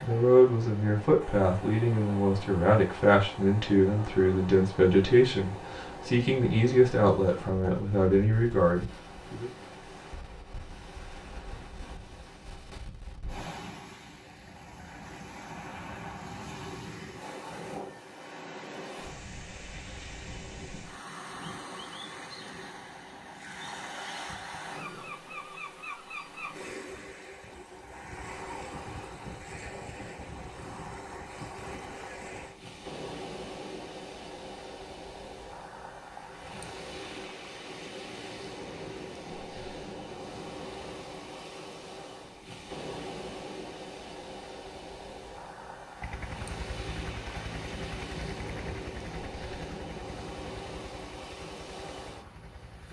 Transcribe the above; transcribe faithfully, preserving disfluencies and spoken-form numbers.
The road was a mere footpath, leading in the most erratic fashion into and through the dense vegetation, seeking the easiest outlet from it without any regard.